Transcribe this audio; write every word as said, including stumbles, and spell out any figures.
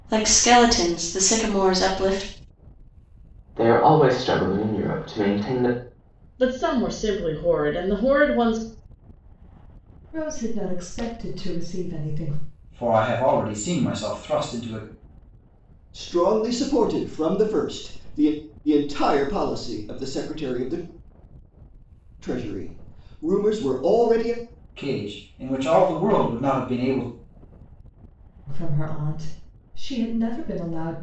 Like skeletons, the sycamores uplift. They are always struggling in Europe to maintain the... But some were simply horrid, and the horrid ones... Rose had not expected to receive anything. For I have already seen myself thrust into a... Strongly supported from the first the, the entire policy of the Secretary of the Treasury. Rumors were already a cage in which all the world would not have been able... From her aunt, she had never been allowed